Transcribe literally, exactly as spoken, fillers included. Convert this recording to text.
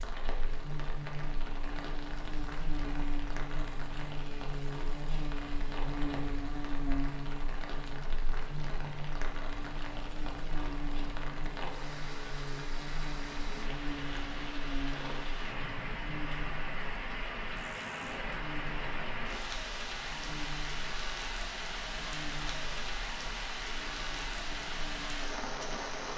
(no speech)